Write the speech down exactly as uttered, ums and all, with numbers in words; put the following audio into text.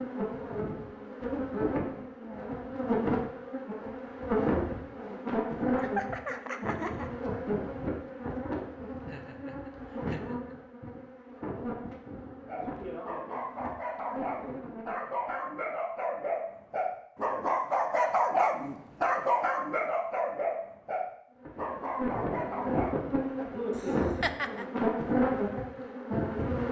(no speech)